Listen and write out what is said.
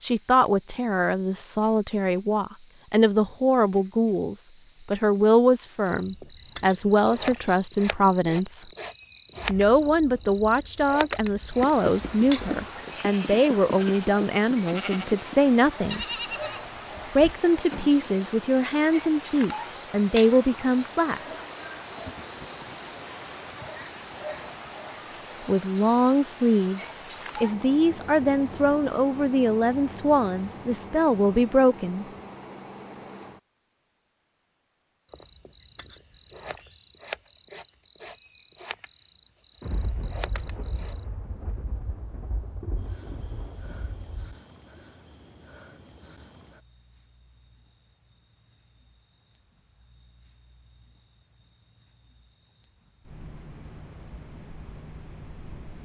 She thought with terror of the solitary walk and of the horrible ghouls, but her will was firm, as well as her trust in Providence. No one but the watchdog and the swallows knew her, and they were only dumb animals and could say nothing. Break them to pieces with your hands and feet, and they will become flax. With long sleeves. If these are then thrown over the 11 swans, the spell will be broken.